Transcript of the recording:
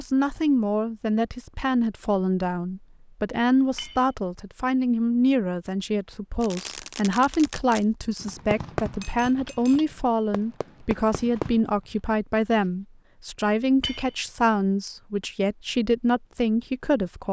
was nothing more than that his pen had fallen down, but Anne was startled at finding him nearer than she had supposed, and half inclined to suspect that the pen had only fallen because he had been occupied by them, striving to catch sounds which yet she did not think he could have caught.